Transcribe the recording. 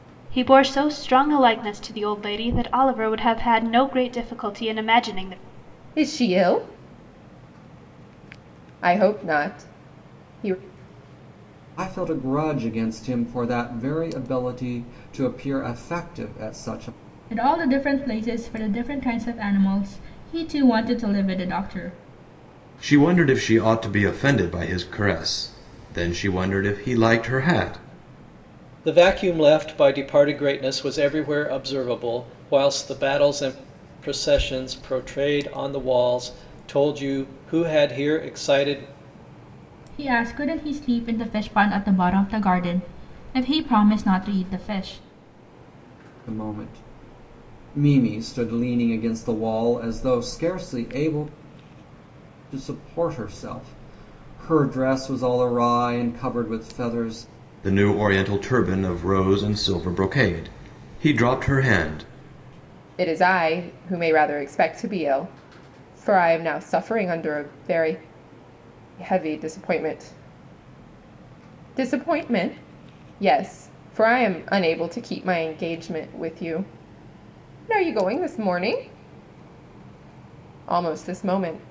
He bore so strong a likeness to the old lady that Oliver would have had no great difficulty in imagining them. Is she ill? I hope not. I felt a grudge against him for that very ability to appear effective at such a... At all the different places for the different kinds of animals, he too wanted to live with the doctor. She wondered if she ought to be offended by his caress. Then she wondered if he liked her hat. The vacuum left by departed greatness was everywhere observable, whilst the battles and processions portrayed on the walls told you who had here excited. He asked couldn't he sleep in the fish pond at the bottom of the garden, if he promised not to eat the fish. The moment. Mimi stood leaning against the wall as though scarcely able to support herself. Her dress was all awry and covered with feathers. The new oriental turban of rose and silver brocade. He dropped her hand. It is I who may rather expect to be ill, for I am now suffering under a very heavy disappointment. Disappointment? Yes, for I am unable to keep my engagement with you. When are you going this morning? Almost this moment.